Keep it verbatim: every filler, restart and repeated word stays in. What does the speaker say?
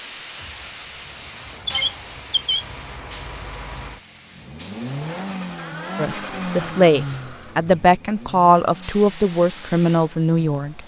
The Slave. At the beck and call of two of the worst criminals in New York,